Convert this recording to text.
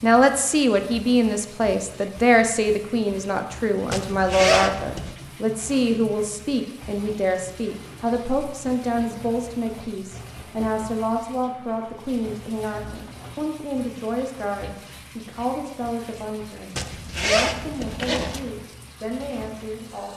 Now let's see what he be in this place, that dare say the queen is not true unto my lord Arthur. Let's see who will speak, and who dare speak. How the Pope sent down his bulls to make peace, and how Sir Launcelot brought the queen to King Arthur. When he came to Joyous Garden, he called his fellows to bind her, and asked them what they would do. Then they answered all